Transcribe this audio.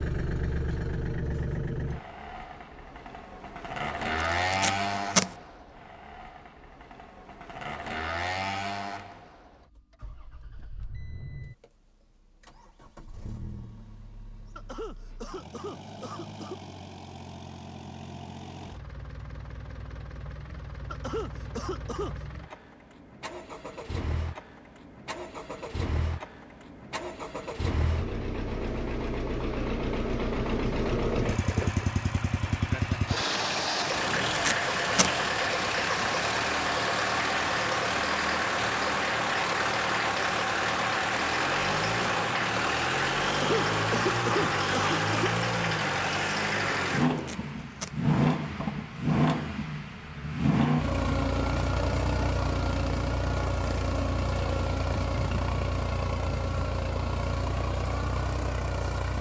(no speech)